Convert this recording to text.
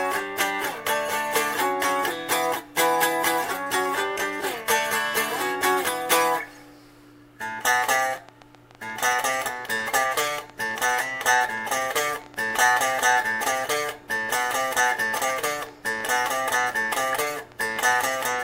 (no speech)